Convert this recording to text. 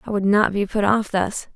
I would not be put off thus.